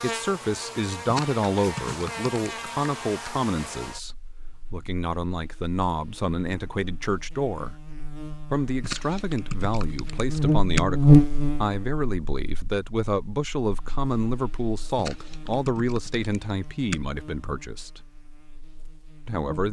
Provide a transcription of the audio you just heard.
Its surface is dotted all over with little conical prominences, looking not unlike the knobs on an antiquated church door. From the extravagant value placed upon the article, I verily believe that with a bushel of common Liverpool salt, all the real estate in Taipei might have been purchased. However,